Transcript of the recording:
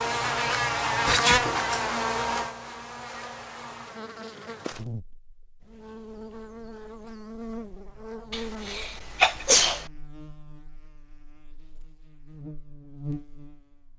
(no speech)